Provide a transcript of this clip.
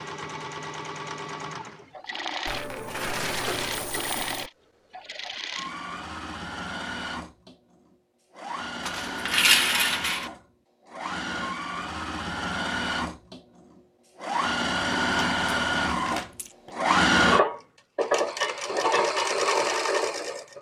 (no speech)